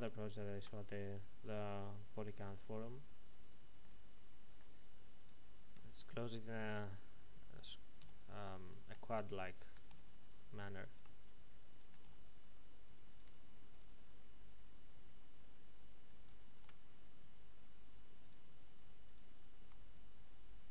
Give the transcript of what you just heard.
project is the Polycount forum. Let's close it in a quad-like manner.